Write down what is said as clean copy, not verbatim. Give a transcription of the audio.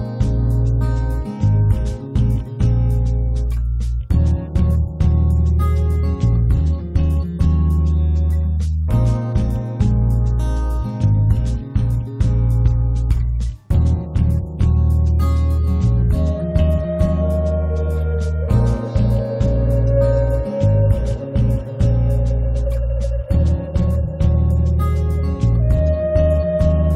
(no speech)